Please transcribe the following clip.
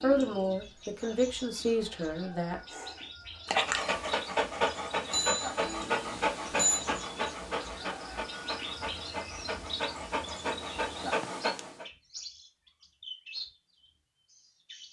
Furthermore, the conviction seized her that